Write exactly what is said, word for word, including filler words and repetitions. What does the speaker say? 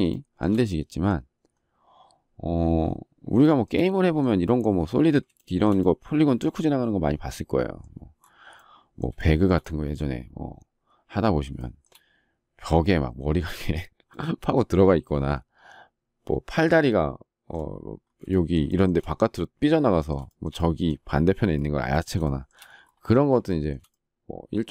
안 되시겠지만 어 우리가 뭐 게임을 해보면 이런 거 뭐 솔리드 이런 거 폴리곤 뚫고 지나가는 거 많이 봤을 거예요. 뭐, 뭐 배그 같은 거 예전에 뭐 하다 보시면 벽에 막 머리가 파고 들어가 있거나 뭐 팔다리가 어 여기 이런데 바깥으로 삐져나가서 뭐 저기 반대편에 있는 걸 알아채거나 그런 것도 이제 뭐